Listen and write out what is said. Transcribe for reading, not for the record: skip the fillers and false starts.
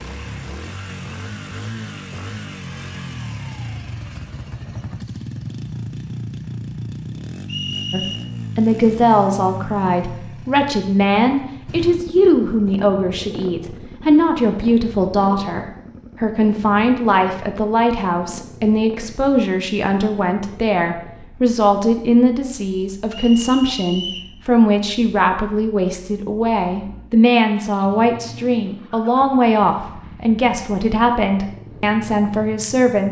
And the gazelles all cried, "Wretched man, it is you whom the Ogre should eat, and not your beautiful daughter. Her confined life at the lighthouse, and the exposure she underwent there, resulted in the disease of consumption, from which she rapidly wasted away." The man saw a white stream a long way off, and guessed what had happened. The man sent for his servant